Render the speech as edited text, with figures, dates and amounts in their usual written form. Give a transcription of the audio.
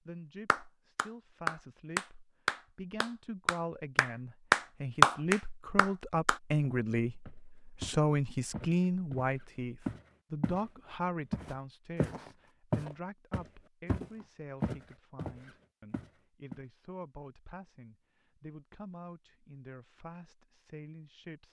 Then Jip, still fast asleep, began to growl again, and his lip curled up angrily, showing his clean white teeth. The dog hurried downstairs and dragged up every sail he could find. If they saw a boat passing, they would come out in their fast-sailing ships